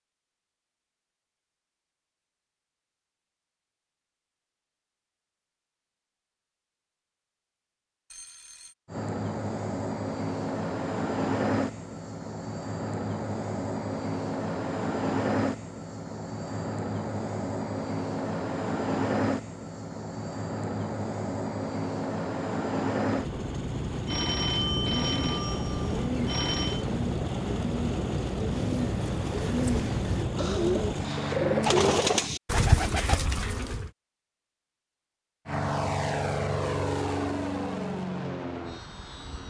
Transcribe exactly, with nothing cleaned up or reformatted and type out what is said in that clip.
(no speech)